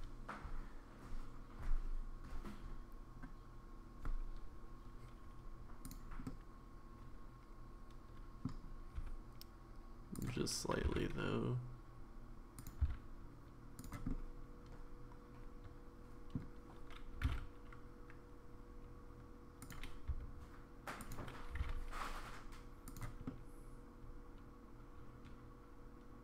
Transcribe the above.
Just slightly though.